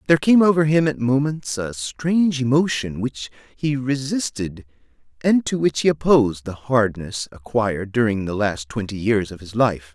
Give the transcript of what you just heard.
There came over him at moments a strange emotion which he resisted, and to which he opposed the hardness acquired during the last 20 years of his life.